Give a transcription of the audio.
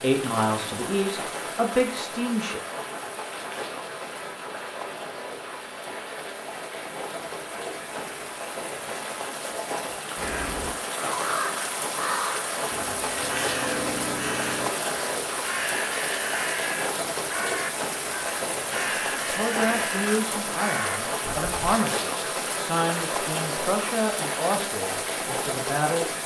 8 miles to the east, a big steamship. Telegraph news from Ireland and an armistice signed between Prussia and Austria after the Battle